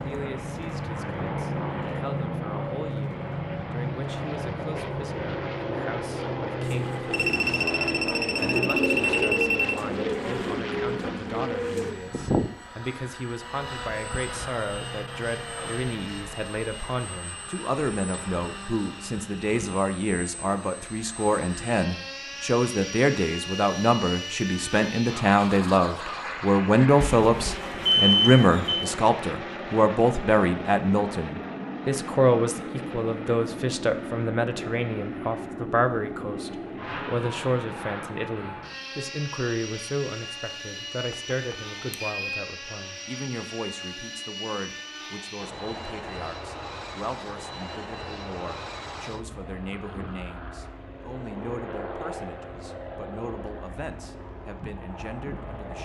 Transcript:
Aelius seized his goods and held him for a whole year, during which he was a close prisoner in the house of King Philippus. And in much distress and mind, both on account of the daughter of Aelius, and because he was haunted by a great sorrow that dread Erinyes had laid upon him. 2 other men of note, who, since the days of our years are but 70, chose that their days without number should be spent in the town they loved, were Wendell Phillips and Rimmer the sculptor, who are both buried at Milton. This coral was the equal of those fished up from the Mediterranean off the Barbary coast, or the shores of France and Italy. This inquiry was so unexpected that I stared at him a good while without replying. Even your voice repeats the word which those old patriarchs, well-versed in biblical lore, chose for their neighborhood names. Only notable personages, but notable events, have been engendered under the